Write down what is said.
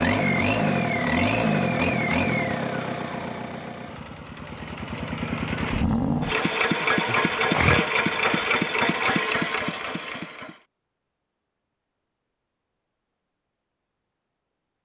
(no speech)